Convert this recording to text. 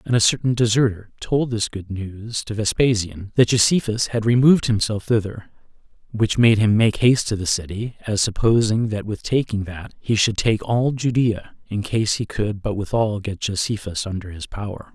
and a certain deserter told this good news to Vespasian, that Josephus had removed himself thither, which made him make haste to the city, as supposing that with taking that he should take all Judea, in case he could but withal get Josephus under his power.